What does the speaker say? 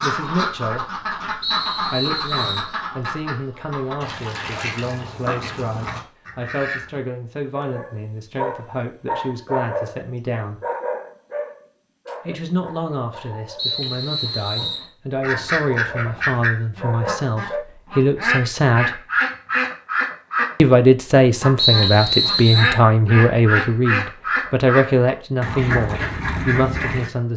Mrs. Mitchell, I looked round, and seeing him coming after us with his long slow strides, I fell to struggling so violently in the strength of hope that she was glad to set me down. It was not long after this before my mother died, and I was sorrier for my father than for myself, he looked so sad. I did say something about its being time he were able to read, but I recollect nothing more. You must have misunderstood.